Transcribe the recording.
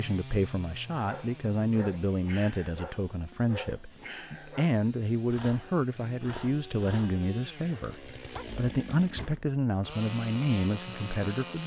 to pay for my shot because I knew that Billy meant it as a token of friendship, and he would have been hurt if I had refused to let him do me this favor. But at the unexpected announcement of my name as a competitor for